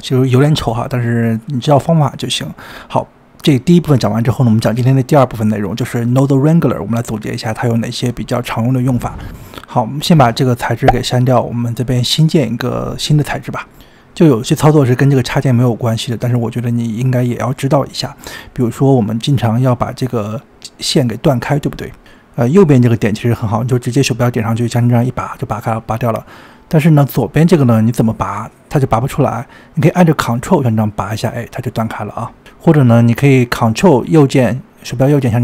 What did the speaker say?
就有点丑哈，但是你知道方法就行。好，这第一部分讲完之后呢，我们讲今天的第二部分内容，就是 Node Wrangler。我们来总结一下它有哪些比较常用的用法。好，我们先把这个材质给删掉，我们这边新建一个新的材质吧。就有些操作是跟这个插件没有关系的，但是我觉得你应该也要知道一下。比如说，我们经常要把这个线给断开，对不对？右边这个点其实很好，你就直接鼠标点上去，像这样一拔就拔掉了。但是呢，左边这个呢，你怎么拔它就拔不出来。你可以按着 Ctrl 像这样拔一下，哎，它就断开了啊。或者呢，你可以 Ctrl 右键鼠标右键像